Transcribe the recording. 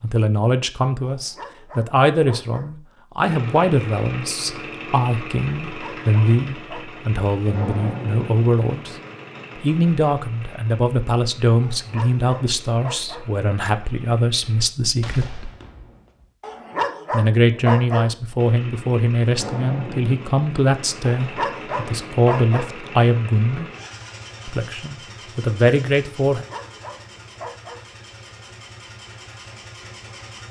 until a knowledge come to us that either is wrong. I have wider realms, I king, than thee, and hold them beneath no overlords. Evening darkened, and above the palace domes gleamed out the stars, where unhappily others missed the secret. Then a great journey lies before he may rest again, till he come to that stair that is called the left eye of Gunnar, reflection, with a very great forehead.